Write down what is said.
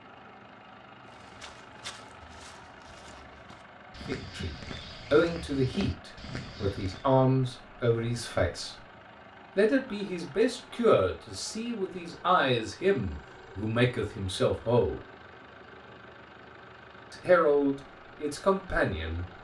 owing to the heat, with his arms over his face. Let it be his best cure to see with his eyes him who maketh himself whole. Herald, its companion,